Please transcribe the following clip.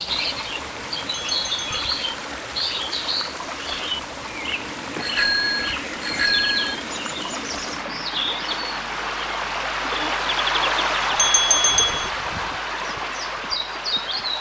(no speech)